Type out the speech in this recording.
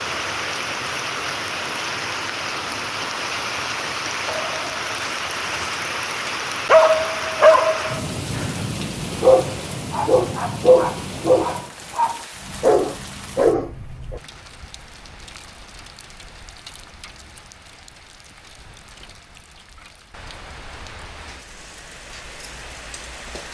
(no speech)